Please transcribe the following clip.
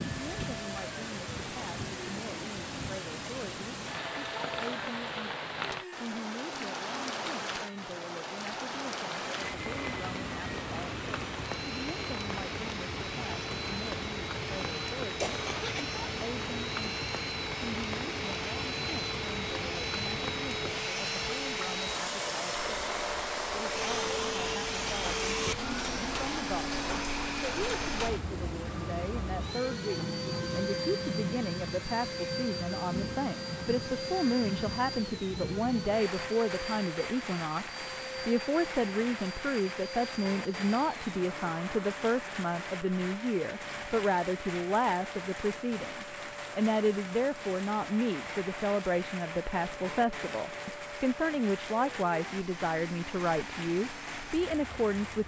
And as you might learn with your pets with more ease and greater authority, you stop aging it easier. And you need to allow peace for indoor living after visiting or free roaming after barking. And as you might learn with your pets with more ease and greater authority, you stop aging it easier. And you need to allow peace for indoor living after visiting or free roaming after barking. These dogs call apostolic instructions from the gospel that we are to wait for the Lord's day in that third week, and to keep the beginning of the Paschal season on the same. But if the full moon shall happen to be but one day before the time of the equinox, the aforesaid reason proves that such moon is not to be assigned to the first month of the new year, but rather to the last of the preceding, and that it is therefore not meet for the celebration of the Paschal festival, concerning which likewise ye desired me to write to you, be in accordance with